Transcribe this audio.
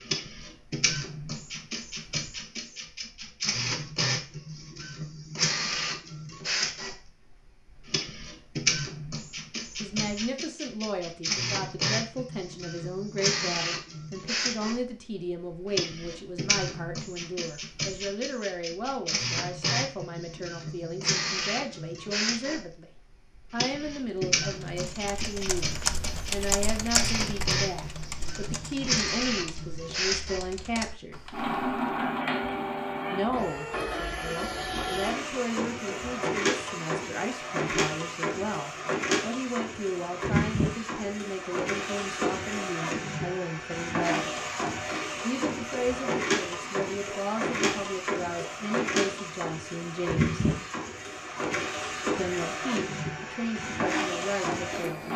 His magnificent loyalty forgot the dreadful tension of his own great battle, and pictured only the tedium of waiting which it was my part to endure. As your literary well-wisher, I stifle my maternal feelings and congratulate you unreservedly. I am in the middle of my attacking move, and I have not been beaten back, but the key to the enemy's position is still uncaptured. No, the laboratory work includes this semester ice cream powders as well. What he went through while trying with his pen to make a living for himself and the music, I learned from his writing. These are the praise of the critics, where the applause of the public aroused any praise of Johnson and James. Then what he, a trained professional writer,